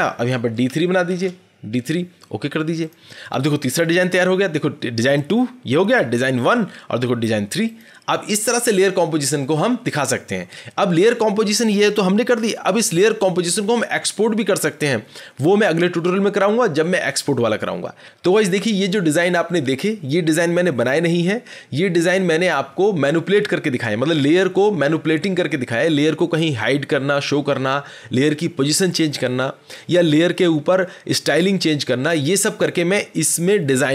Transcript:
अब यहाँ पर D3 बना दीजिए, D3 ओके कर दीजिए। अब देखो तीसरा डिज़ाइन तैयार हो गया। देखो डिज़ाइन 2 ये हो गया, डिज़ाइन 1 और देखो डिज़ाइन 3। अब इस तरह से लेयर कॉम्पोजिशन को हम दिखा सकते हैं। अब लेयर कॉम्पोजिशन ये तो हमने कर दी, अब इस लेयर कॉम्पोजिशन को हम एक्सपोर्ट भी कर सकते हैं। वो मैं अगले ट्यूटोरियल में कराऊंगा जब मैं एक्सपोर्ट वाला कराऊंगा। तो गाइस देखिए ये जो डिज़ाइन आपने देखे, ये डिज़ाइन मैंने बनाए नहीं है, ये डिज़ाइन मैंने आपको मैनिपुलेट करके दिखाया, मतलब लेयर को मैनिपुलेटिंग करके दिखाया। लेयर को कहीं हाइड करना, शो करना, लेयर की पोजीशन चेंज करना या लेयर के ऊपर स्टाइलिंग चेंज करना, ये सब करके मैं इसमें डिज़ाइन